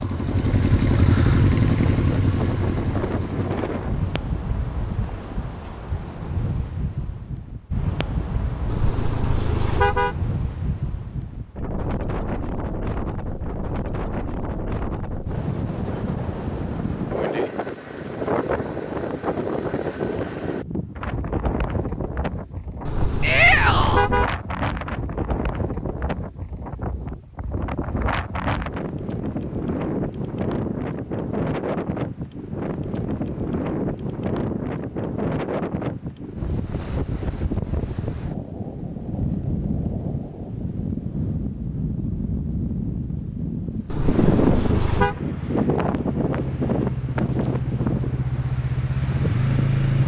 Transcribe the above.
Windy.